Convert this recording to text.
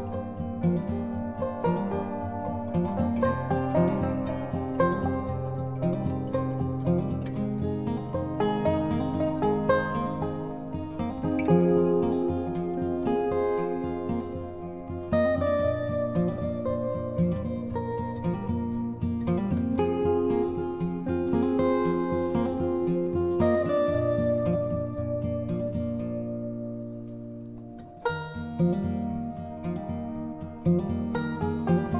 (no speech)